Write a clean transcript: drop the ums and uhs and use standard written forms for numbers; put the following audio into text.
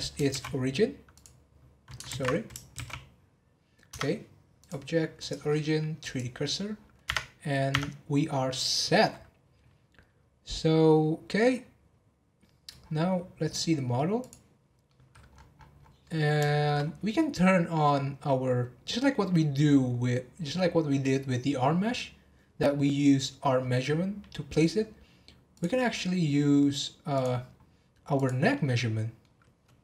its origin. Okay, object set origin 3D cursor, and we are set. So okay, now let's see the model, and we can turn on our, just like what we did with the arm mesh, that we use our measurement to place it. We can actually use our neck measurement.